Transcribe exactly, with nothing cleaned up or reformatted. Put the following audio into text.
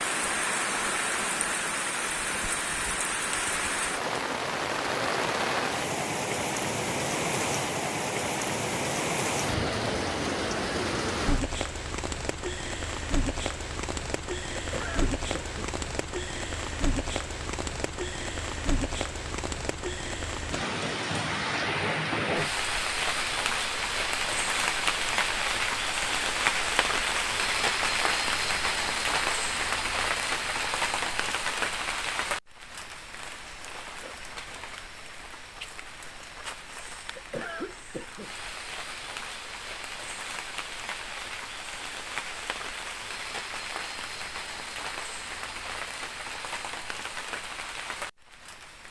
(no speech)